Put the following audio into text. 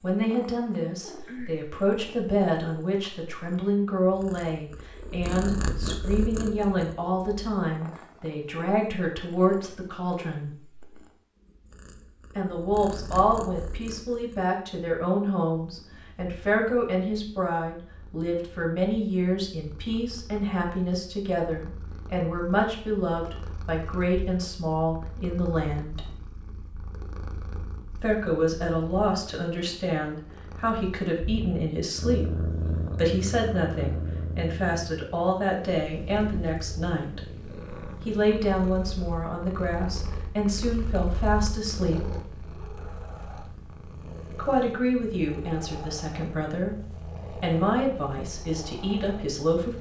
When they had done this, they approached the bed on which the trembling girl lay, and, screaming and yelling all the time, they dragged her towards the cauldron. And the wolves all went peacefully back to their own homes, and Ferko and his bride lived for many years in peace and happiness together, and were much beloved by great and small in the land. Ferko was at a loss to understand how he could have eaten in his sleep, but he said nothing, and fasted all that day and the next night. He lay down once more on the grass, and soon fell fast asleep. "Quite agree with you," answered the second brother, "and my advice is to eat up his loaf of